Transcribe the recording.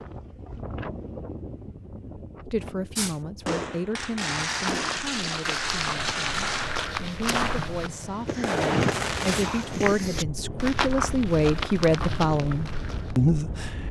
For a few moments were 8 or 10 lines from the charming little tune, and then the voice softened as if each word had been scrupulously weighed. He read the following.